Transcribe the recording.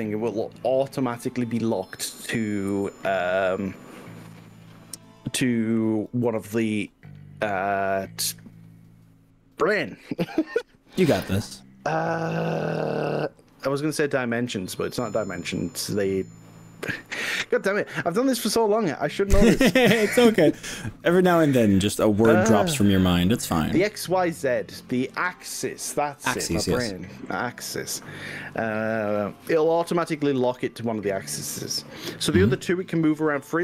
it will automatically be locked to one of the Brain. You got this. I was gonna say dimensions, but it's not dimensions. God damn it! I've done this for so long. I should know this. It's okay. Every now and then, just a word drops from your mind. It's fine. The XYZ, the axis. That's axis, it. My brain. Axis. It'll automatically lock it to one of the axes. So the other two, it can move around freely.